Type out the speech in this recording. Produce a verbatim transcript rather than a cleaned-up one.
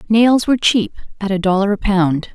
Nails were cheap, at a dollar a pound.